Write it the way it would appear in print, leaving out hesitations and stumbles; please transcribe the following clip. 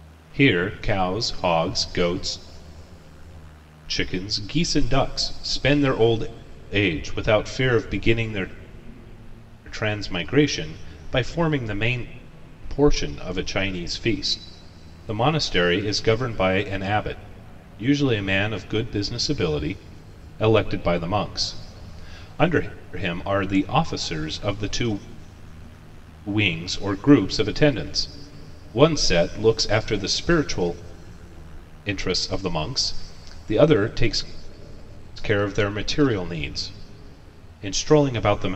Here cows, hogs, goats, chickens, geese, and ducks spend their old age without fear of beginning their transmigration by forming the main portion of a Chinese feast. The monastery is governed by an abbot, usually a man of good business ability, elected by the monks. Under him are the officers of the two wings or groups of attendants. One set looks after the spiritual interests of the monks, the other takes care of their material needs. In strolling about the